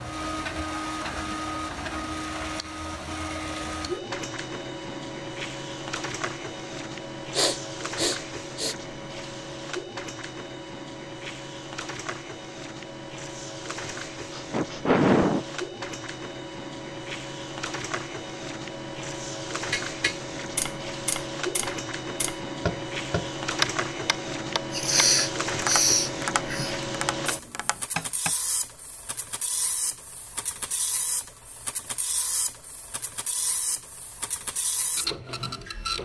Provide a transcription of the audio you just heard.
(no speech)